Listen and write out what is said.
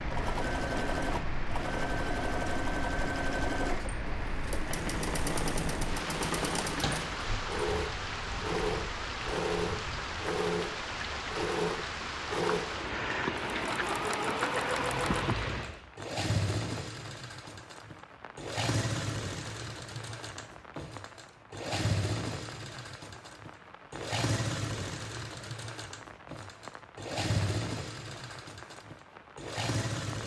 (no speech)